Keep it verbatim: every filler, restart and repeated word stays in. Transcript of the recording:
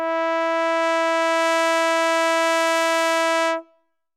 (no speech)